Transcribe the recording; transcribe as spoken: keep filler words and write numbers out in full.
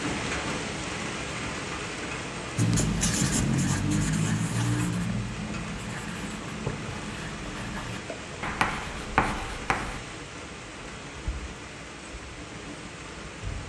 (no speech)